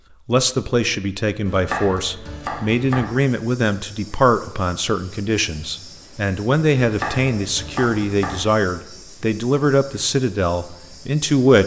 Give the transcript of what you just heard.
lest the place should be taken by force, made an agreement with them to depart upon certain conditions. And when they had obtained the security they desired, they delivered up the citadel, into which